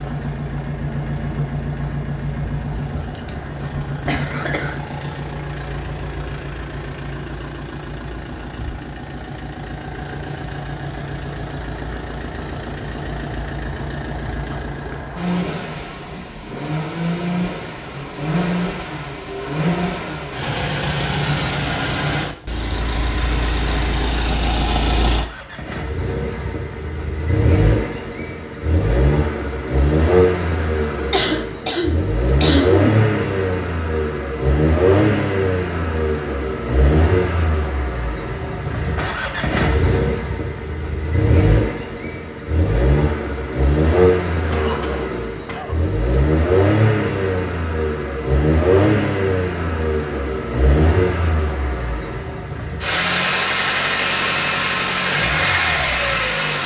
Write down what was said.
(no speech)